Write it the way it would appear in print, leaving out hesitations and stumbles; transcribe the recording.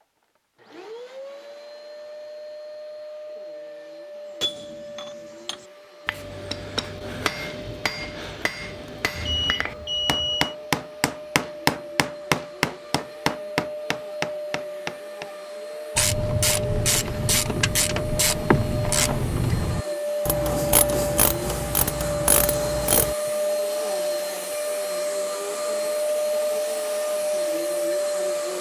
(no speech)